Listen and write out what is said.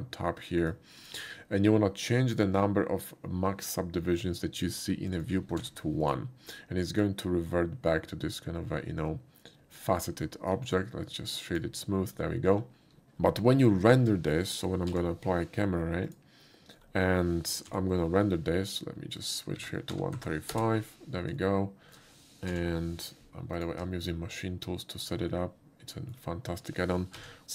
tab here, and you want to change the number of max subdivisions that you see in a viewport to 1, and it's going to revert back to this kind of a, faceted object. Let's just shade it smooth. There we go. But when you render this, so when I'm going to apply a camera, right, and I'm going to render this, let me just switch here to 135. There we go. And by the way, I'm using Machine Tools to set it up. It's a fantastic add-on.